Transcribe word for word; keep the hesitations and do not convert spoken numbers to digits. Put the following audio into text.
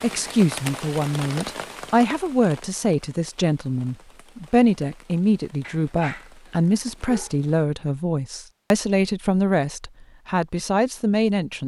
Excuse me for one moment. I have a word to say to this gentleman." Bennydeck immediately drew back, and Missus Presty lowered her voice. Isolated from the rest, had, besides the main entrance,